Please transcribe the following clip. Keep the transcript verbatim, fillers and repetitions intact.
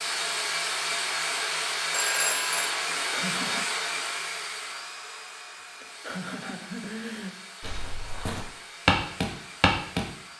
(no speech)